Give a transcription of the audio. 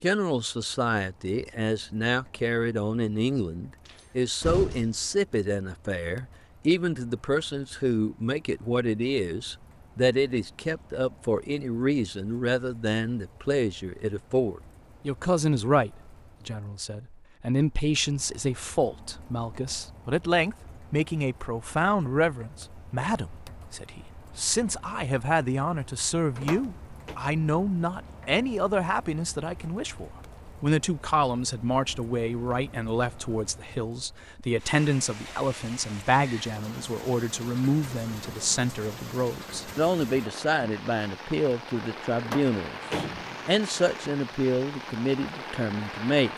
General society, as now carried on in England, is so insipid an affair, even to the persons who make it what it is, that it is kept up for any reason rather than the pleasure it affords. Your cousin is right, the general said, and impatience is a fault, Malchus. But at length, making a profound reverence, "Madam," said he, "since I have had the honor to serve you, I know not any other happiness that I can wish for." When the two columns had marched away right and left towards the hills, the attendants of the elephants and baggage animals were ordered to remove them into the center of the groves. It could only be decided by an appeal to the tribunals, and such an appeal the committee determined to make.